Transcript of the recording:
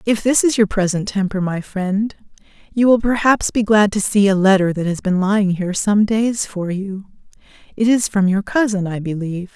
If this is your present temper, my friend, you will perhaps be glad to see a letter that has been lying here some days for you. It is from your cousin, I believe.